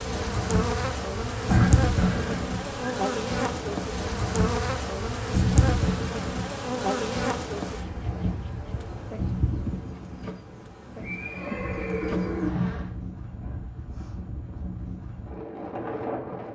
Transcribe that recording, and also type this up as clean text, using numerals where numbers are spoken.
(no speech)